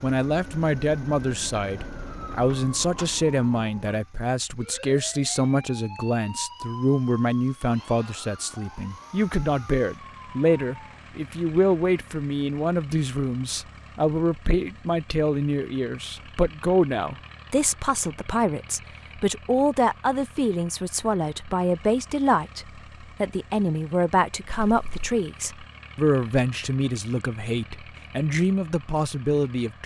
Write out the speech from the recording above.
When I left my dead mother's side, I was in such a state of mind that I passed with scarcely so much as a glance the room where my newfound father sat sleeping. You could not bear it. Later, if you will wait for me in one of these rooms, I will repeat my tale in your ears. But go now. This puzzled the pirates, but all their other feelings were swallowed by a base delight that the enemy were about to come up the trees. For revenge to meet his look of hate, and dream of the possibility of